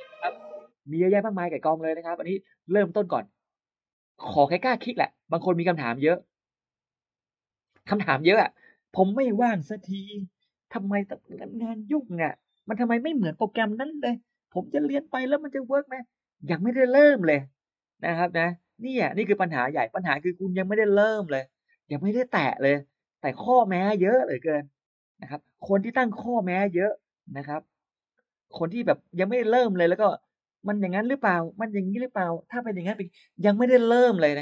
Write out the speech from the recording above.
ครับมีเยอะแยะมากมายไก่กองเลยนะครับอันนี้เริ่มต้นก่อนขอแค่กล้าคิดแหละบางคนมีคำถามเยอะอะผมไม่ว่างสักทีทำไมงานยุ่งอะมันทำไมไม่เหมือนโปรแกรมนั้นเลยผมจะเรียนไปแล้วมันจะเวิร์กไหมยังไม่ได้เริ่มเลยนะครับนะนี่คือปัญหาใหญ่ปัญหาคือคุณยังไม่ได้เริ่มเลยยังไม่ได้แตะเลยแต่ข้อแม้เยอะเหลือเกินนะครับคนที่ตั้งข้อแม้เยอะนะครับคนที่แบบยังไม่ได้เริ่มเลยแล้วก็มันอย่างนั้นหรือเปล่ามันอย่างนี้หรือเปล่าถ้าเป็นอย่างนั้นยังไม่ได้เริ่มเลย